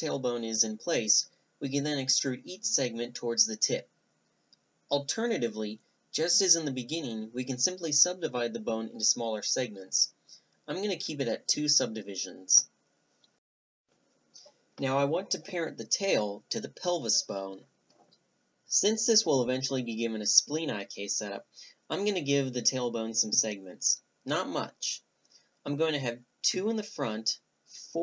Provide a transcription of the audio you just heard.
tailbone is in place, we can then extrude each segment towards the tip. Alternatively, just as in the beginning, we can simply subdivide the bone into smaller segments. I'm going to keep it at 2 subdivisions. Now I want to parent the tail to the pelvis bone. Since this will eventually be given a spleen IK setup, I'm going to give the tailbone some segments. Not much. I'm going to have 2 in the front,